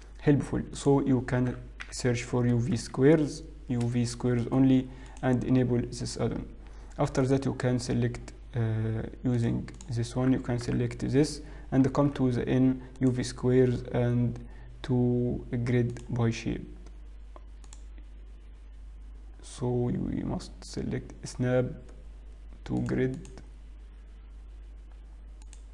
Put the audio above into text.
helpful. So you can search for UV squares only and enable this add-on. After that you can select using this one, you can select this and come to the N UV squares and to a grid by shape. So you must select snap to grid